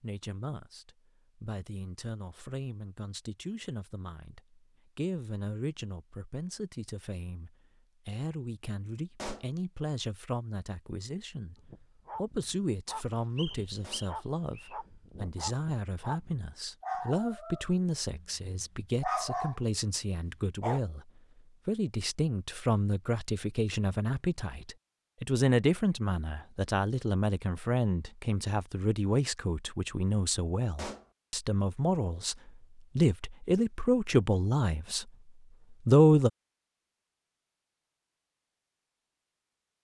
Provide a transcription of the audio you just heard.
Nature must, by the internal frame and constitution of the mind, give an original propensity to fame, ere we can reap any pleasure from that acquisition, or pursue it from motives of self-love and desire of happiness. Love between the sexes begets a complacency and goodwill, very distinct from the gratification of an appetite. It was in a different manner that our little American friend came to have the ruddy waistcoat which we know so well. System of morals, lived irreproachable lives, though the